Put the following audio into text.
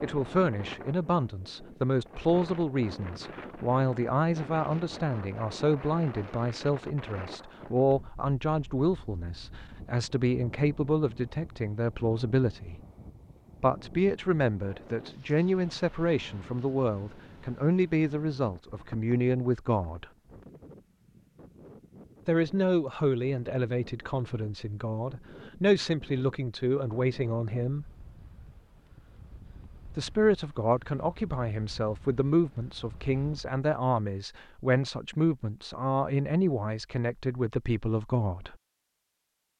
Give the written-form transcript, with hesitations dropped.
It will furnish in abundance the most plausible reasons why the eyes of our understanding are so blinded by self-interest or unjudged willfulness as to be incapable of detecting their plausibility. But be it remembered that genuine separation from the world can only be the result of communion with God. There is no holy and elevated confidence in God, no simply looking to and waiting on Him. The Spirit of God can occupy Himself with the movements of kings and their armies when such movements are in any wise connected with the people of God.